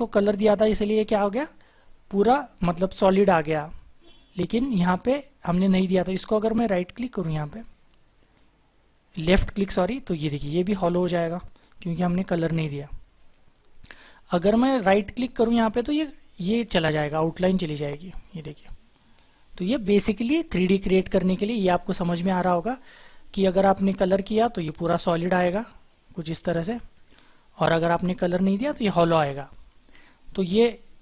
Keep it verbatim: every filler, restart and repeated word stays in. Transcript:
को कलर दिया था इसलिए क्या हो गया, पूरा मतलब सॉलिड आ गया, लेकिन यहाँ पे हमने नहीं दिया। तो इसको अगर मैं राइट क्लिक करूँ, यहाँ पे लेफ्ट क्लिक सॉरी, तो ये देखिए ये भी हॉलो हो जाएगा क्योंकि हमने कलर नहीं दिया। अगर मैं राइट क्लिक करूँ यहाँ पे तो ये ये चला जाएगा, आउटलाइन चली जाएगी, ये देखिए। तो ये बेसिकली थ्री डी क्रिएट करने के लिए ये आपको समझ में आ रहा होगा कि अगर आपने कलर किया तो ये पूरा सॉलिड आएगा कुछ इस तरह से, और अगर आपने कलर नहीं दिया तो ये हॉलो आएगा। तो ये